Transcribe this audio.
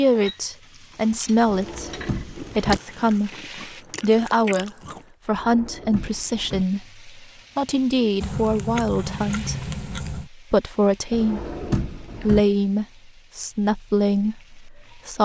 Hear it and smell it! It hath come, their hour for hunt and precision, not indeed for a wild hunt, but for a tame, lame, snuffling, sorrowful